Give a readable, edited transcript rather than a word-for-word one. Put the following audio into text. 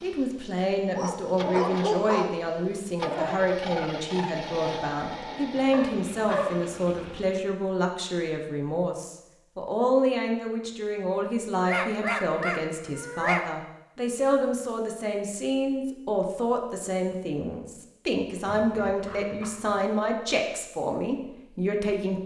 It was plain that Mr. Orgreave enjoyed the unloosing of the hurricane which he had brought about. He blamed himself in a sort of pleasurable luxury of remorse for all the anger which during all his life he had felt against his father. They seldom saw the same scenes or thought the same things. Think as I'm going to let you sign my cheques for me? You're taking